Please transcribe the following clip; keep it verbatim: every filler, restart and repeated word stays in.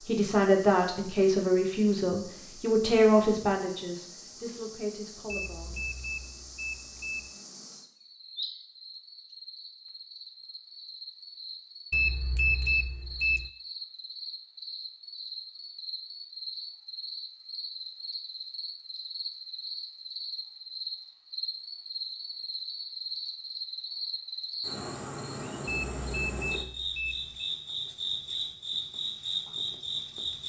He decided that, in case of a refusal, he would tear off his bandages, dislocate his collarbone,